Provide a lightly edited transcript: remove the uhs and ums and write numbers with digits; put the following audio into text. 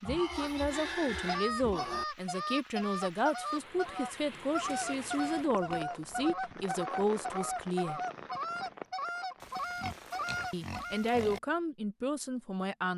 They came rather haughtily though, and the captain of the guards first put his head cautiously through the doorway to see if the coast was clear. And I will come in person for my answer.